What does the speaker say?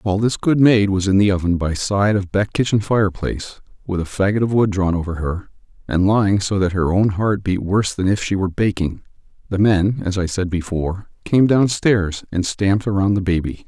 While this good maid was in the oven by side of back kitchen fireplace, with a faggot of wood drawn over her, and lying so that her own heart beat worse than if she were baking, the men, as I said before, came downstairs and stamped around the baby.